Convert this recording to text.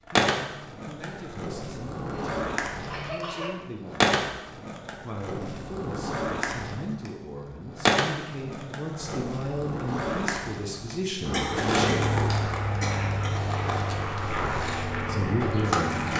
Colectively are absolutely one, while the fullest sentimental organs indicate once the mild and peaceful disposition of the nature. So you